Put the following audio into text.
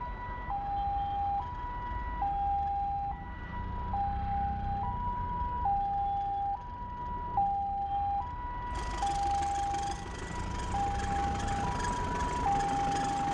(no speech)